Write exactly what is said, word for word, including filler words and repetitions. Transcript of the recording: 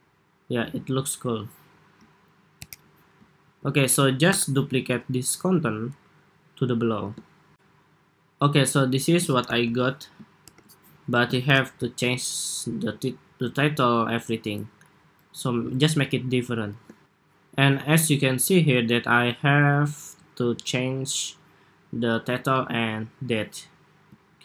Yeah, it looks cool. Okay, so just duplicate this content to the below. Okay, so this is what I got, but you have to change the, the title, everything. So just make it different. And as you can see here that I have to change the title and date.